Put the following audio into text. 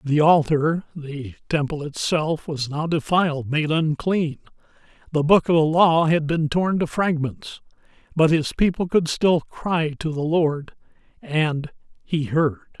The altar, the temple itself, was now defiled, made unclean. The book of the law had been torn to fragments, but his people could still cry to the Lord, and he heard.